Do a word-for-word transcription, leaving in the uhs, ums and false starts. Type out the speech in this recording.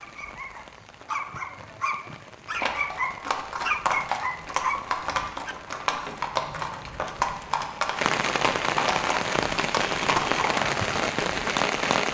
(no speech)